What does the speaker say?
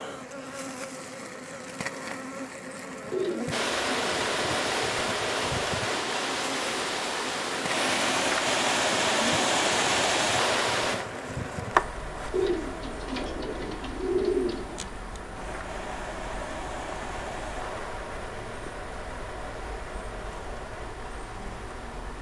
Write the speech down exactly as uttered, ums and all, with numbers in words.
(no speech)